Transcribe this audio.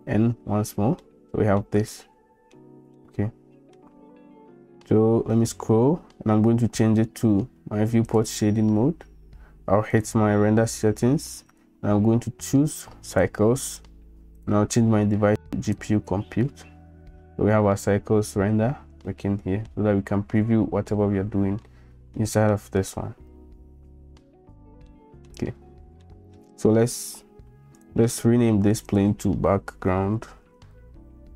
and once more. So we have this. Okay, so let me scroll, and I'm going to change it to my viewport shading mode. I'll hit my render settings, and I'm going to choose cycles, and I'll change my device to GPU compute. So we have our cycles render working here, so that we can preview whatever we are doing inside of this one. Okay, so let's rename this plane to background